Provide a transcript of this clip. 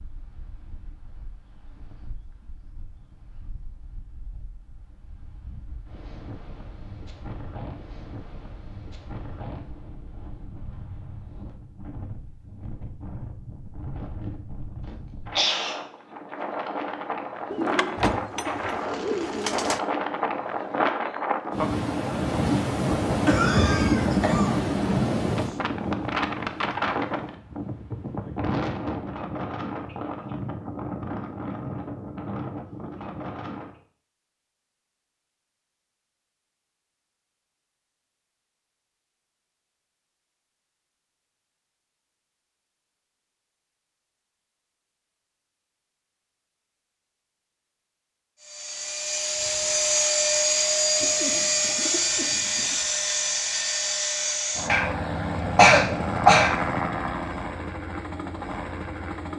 (no speech)